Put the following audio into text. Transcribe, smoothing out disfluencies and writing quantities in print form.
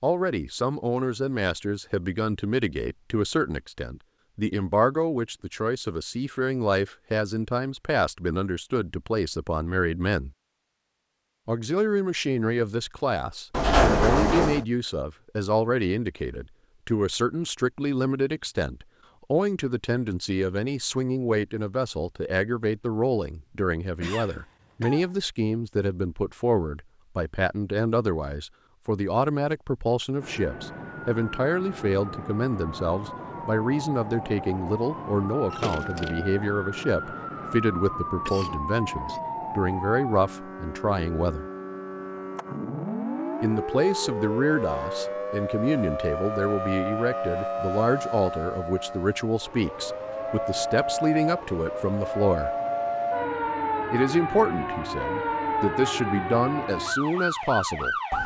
Already, some owners and masters have begun to mitigate, to a certain extent, the embargo which the choice of a seafaring life has in times past been understood to place upon married men. Auxiliary machinery of this class can only be made use of, as already indicated, to a certain strictly limited extent, owing to the tendency of any swinging weight in a vessel to aggravate the rolling during heavy weather. Many of the schemes that have been put forward, by patent and otherwise, for the automatic propulsion of ships have entirely failed to commend themselves by reason of their taking little or no account of the behavior of a ship fitted with the proposed inventions during very rough and trying weather. In the place of the reredos and communion table there will be erected the large altar of which the ritual speaks, with the steps leading up to it from the floor. It is important, he said, that this should be done as soon as possible,